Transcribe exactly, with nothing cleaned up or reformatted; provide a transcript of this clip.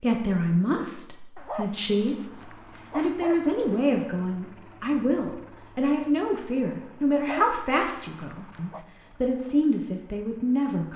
"Get there I must," said she, "and if there is any way of going, I will, and I have no fear, no matter how fast you go." That it seemed as if they would never